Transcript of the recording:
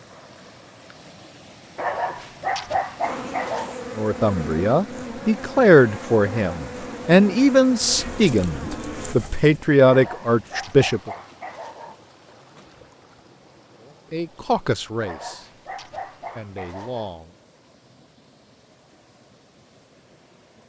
Northumbria declared for him, and even Stigand, the patriotic archbishop, a caucus race, and a long